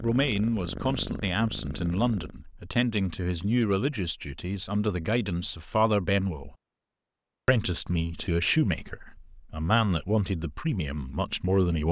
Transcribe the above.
Romain was constantly absent in London, attending to his new religious duties under the guidance of Father Benwell. Apprenticed me to a shoemaker, a man that wanted the premium much more than he